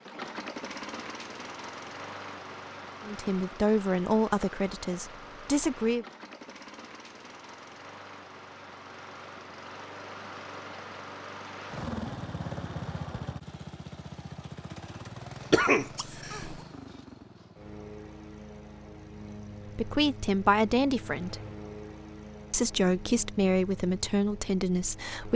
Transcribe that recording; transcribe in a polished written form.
Him with Dover and all other creditors. Disagreeable. Bequeathed him by a dandy friend. Mrs. Joe kissed Mary with a maternal tenderness